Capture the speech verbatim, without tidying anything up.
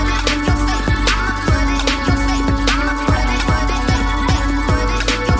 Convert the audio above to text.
(no speech)